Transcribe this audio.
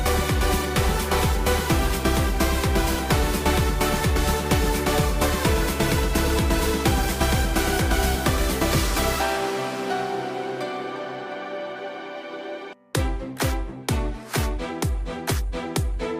(no speech)